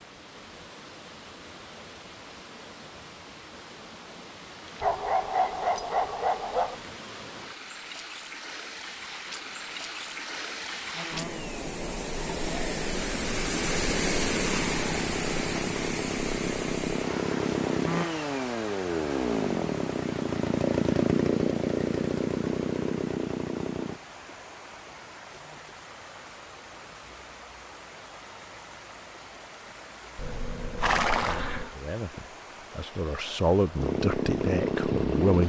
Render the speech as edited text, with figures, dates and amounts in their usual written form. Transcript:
Mhm. Well, that's for a solid and dirty deck, willing